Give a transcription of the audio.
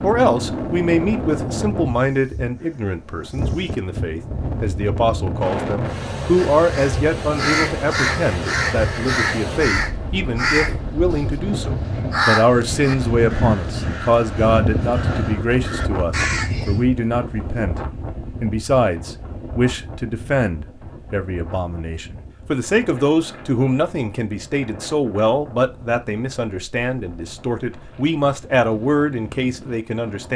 Or else, we may meet with simple-minded and ignorant persons, weak in the faith, as the Apostle calls them, who are as yet unable to apprehend that liberty of faith, even if willing to do so. But our sins weigh upon us, and cause God not to be gracious to us, for we do not repent, and besides, wish to defend every abomination. For the sake of those to whom nothing can be stated so well, but that they misunderstand and distort it, we must add a word in case they can understand